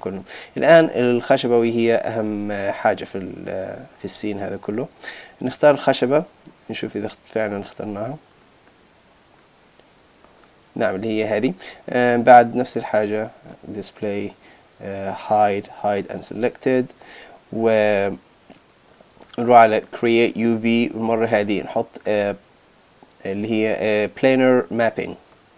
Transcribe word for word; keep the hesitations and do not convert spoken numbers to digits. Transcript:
كله. الآن الخشبة وهي أهم حاجة في في السين هذا كله. نختار الخشبة نشوف إذا فعلا اخترناها. نعم اللي هي هذه. آه بعد نفس الحاجة display آه hide hide and selected، ونروح على create يو في، والمرة هذه نحط آه اللي هي آه planar mapping.